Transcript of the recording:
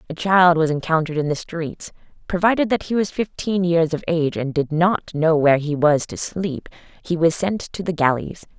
A child was encountered in the streets. Provided that he was 15 years of age and did not know where he was to sleep, he was sent to the galleys.